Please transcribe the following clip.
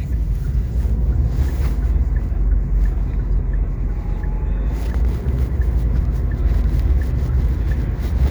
(no speech)